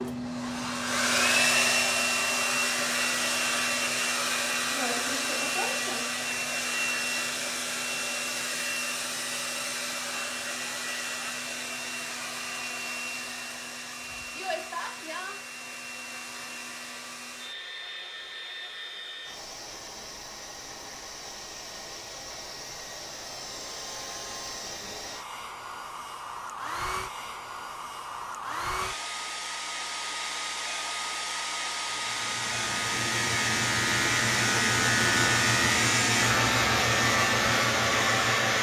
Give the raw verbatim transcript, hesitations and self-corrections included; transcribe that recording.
(no speech)